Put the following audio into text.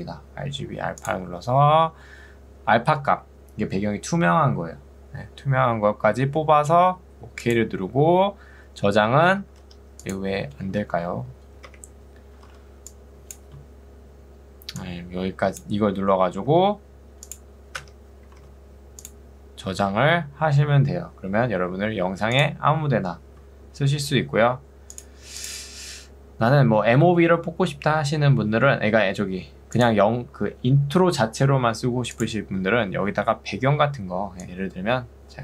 RGB 알파 눌러서 알파 값, 이게 배경이 투명한 거예요. 네, 투명한 것까지 뽑아서 OK를 누르고 저장은 왜 안 될까요? 네, 여기까지 이걸 눌러가지고 저장을 하시면 돼요. 그러면 여러분들 영상에 아무데나 쓰실 수 있고요. 나는 뭐 MOV를 뽑고 싶다 하시는 분들은, 그러니까 저기 그냥 그 인트로 자체로만 쓰고 싶으신 분들은 여기다가 배경 같은 거, 예를 들면